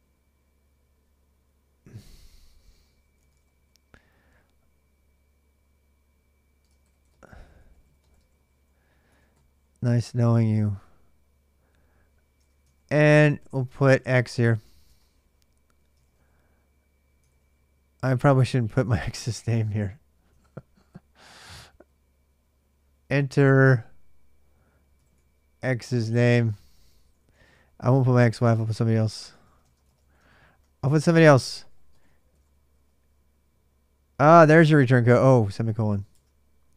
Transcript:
Nice knowing you. And we'll put X here. I probably shouldn't put my ex's name here. Enter X's name. I won't put my ex-wife. I'll put somebody else. I'll put somebody else. Ah, there's your return code. Oh, semicolon.